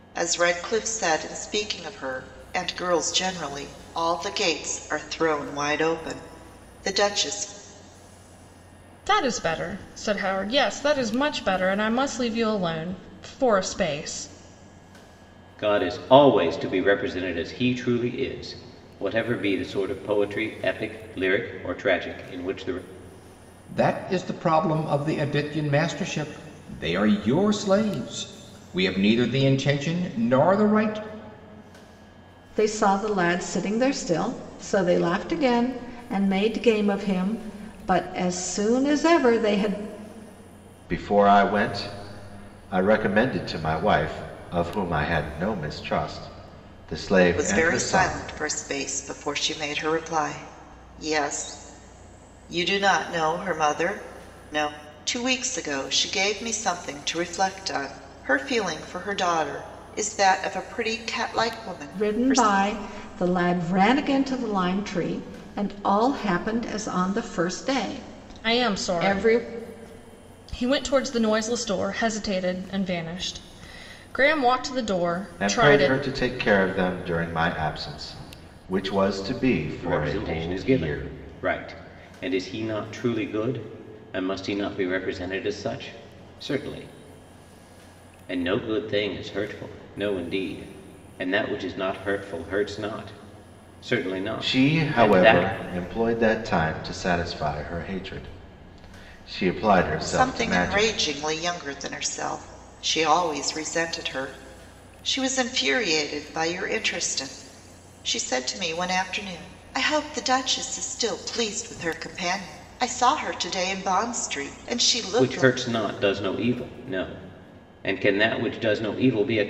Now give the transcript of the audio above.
As Redcliff said in speaking of her and girls generally, all the gates are thrown wide open. The Duchess. That is better, said Howard. Yes, that is much better, and I must leave you alone for a space. God is always to be represented as he truly is, whatever be the sort of poetry, epic, lyric, or tragic in which the... That is the problem of the Adityan mastership. They are your slaves. We have neither the intention nor the right. They saw the lad sitting there still, so they laughed again and made game of him, but as soon as ever they had... Before I went, I recommended to my wife, of whom I had no mistrust, the slave was very silent for a space before she made her reply. Yes. You do not know her mother? No. 2 weeks ago she gave me something to reflect on. Her feeling for her daughter is that of a pretty cat-like woman. Ridden by, the lad ran again to the lime tree, and all happened as on the first day. I am sorry. He went towards the noiseless door, hesitated, and vanished. Graham walked to the door, and tried her to take care of them during my absence, which was to be for a whole year. Right. And is he not truly good? And must he not be represented as such? Certainly. And no good thing is hurtful. No, indeed. And that which is not hurtful hurts not. Certainly not. She, however, employed that time to satisfy her hatred. She applied herself to magic. Something enragingly younger than herself. She always resented her. She was infuriated by your interest in... She said to me one afternoon, I hope the Duchess is still pleased with her companion. I saw her today in Bond Street, and she looked... Which hurts not, does no evil, no. And can that which does no evil be a